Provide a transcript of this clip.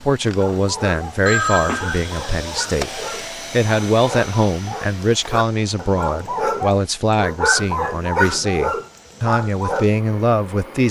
Portugal was then very far from being a petty state. It had wealth at home and rich colonies abroad, while its flag was seen on every sea. Tanya, with being in love with these